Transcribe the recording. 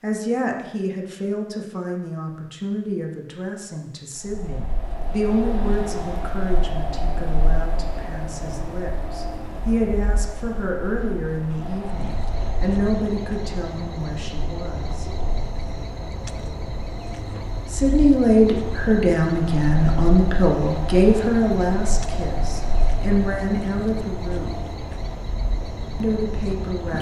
As yet, he had failed to find the opportunity of addressing to Sydney the only words of encouragement he could allow to pass his lips. He had asked for her earlier in the evening, and nobody could tell him where she was. Sydney laid her down again on the pillow, gave her a last kiss, and ran out of the room. Under the paper wrap